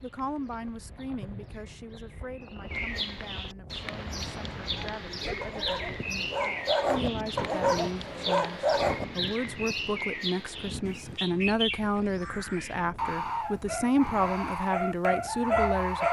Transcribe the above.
The Columbine was screaming because she was afraid of my tumbling down and of showing the center of gravity to everybody in the class. I realized what that means, she asked. A Wordsworth booklet next Christmas and another calendar the Christmas after, with the same problem of having to write suitable letters